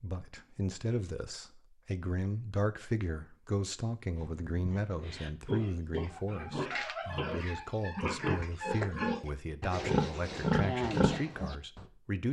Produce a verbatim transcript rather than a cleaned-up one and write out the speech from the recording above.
But instead of this, a grim, dark figure goes stalking over the green meadows and through the green forest. It is called the Spirit of Fear. With the adoption of electric traction for streetcars, reduced